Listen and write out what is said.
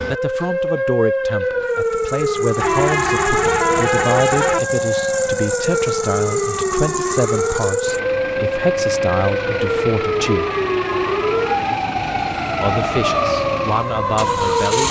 at the front of a Doric temple, at the place where the columns are put up, were divided, if it is to be tetrastyle, into 27 parts, if hexastyle, into 42. Of the fishes, one above her belly